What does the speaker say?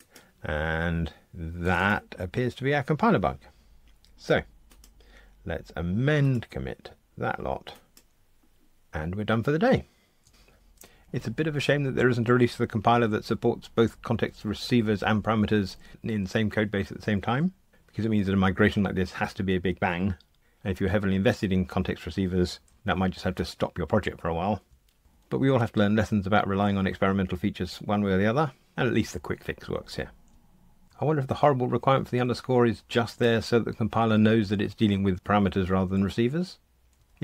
and that appears to be our compiler bug. So let's amend commit that lot, and we're done for the day. It's a bit of a shame that there isn't a release of the compiler that supports both context receivers and parameters in the same code base at the same time, because it means that a migration like this has to be a big bang. And if you're heavily invested in context receivers, that might just have to stop your project for a while. But we all have to learn lessons about relying on experimental features one way or the other, and at least the quick fix works here. I wonder if the horrible requirement for the underscore is just there so that the compiler knows that it's dealing with parameters rather than receivers.